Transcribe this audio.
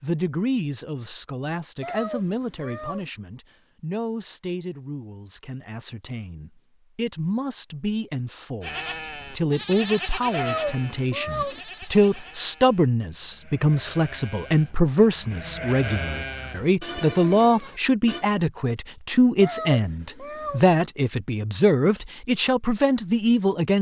The degrees of scholastic, as of military punishment, no stated rules can ascertain. It must be enforced till it overpowers temptation, till stubbornness becomes flexible and perverseness regular, that the law should be adequate to its end, that, if it be observed, it shall prevent the evil against